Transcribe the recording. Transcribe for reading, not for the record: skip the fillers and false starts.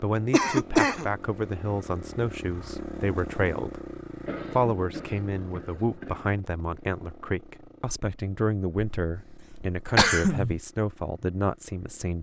but when these two packed back over the hills on snowshoes, they were trailed. Followers came in with a whoop behind them on Antler Creek. Prospecting during the winter in a country of heavy snowfall did not seem a sane